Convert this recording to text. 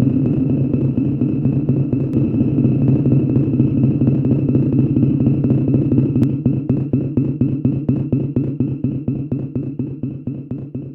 (no speech)